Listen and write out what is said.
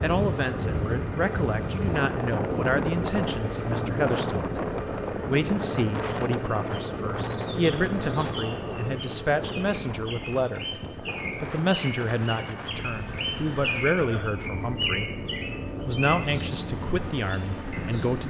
At all events, Edward, recollect you do not know what are the intentions of Mr. Heatherstone. Wait and see what he proffers first. He had written to Humphrey, and had dispatched the messenger with the letter. But the messenger had not yet returned, who but rarely heard from Humphrey, was now anxious to quit the army and go to